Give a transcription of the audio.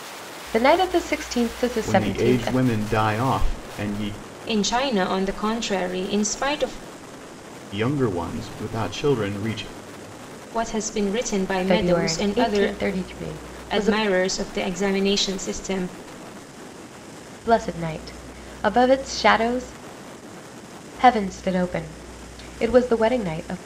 The night of the 16th to the 17th. When the aged women die off, and ye. In China, on the contrary, in spite of younger ones without children reach what has been written by Meadows and other admirers of the examination system. Blessed night. Above its shadows, heaven stood open. It was the wedding night of